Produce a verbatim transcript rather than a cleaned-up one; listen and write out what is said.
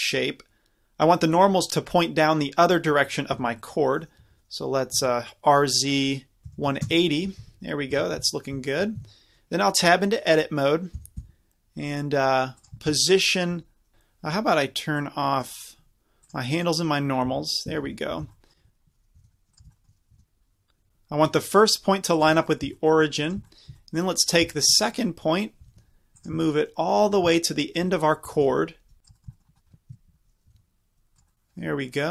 shape. I want the normals to point down the other direction of my chord. So let's uh, R Z one eighty. There we go. That's looking good. Then I'll tab into edit mode and uh, position. Uh, how about I turn off my handles and my normals? There we go. I want the first point to line up with the origin. And then let's take the second point and move it all the way to the end of our chord. There we go.